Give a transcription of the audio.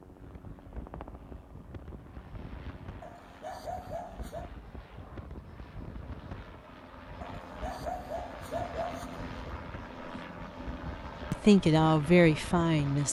Think it all very fine, Miss